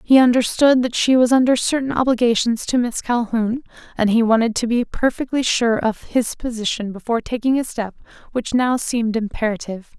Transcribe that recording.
He understood that she was under certain obligations to Miss Calhoun, and he wanted to be perfectly sure of his position before taking a step which now seemed imperative.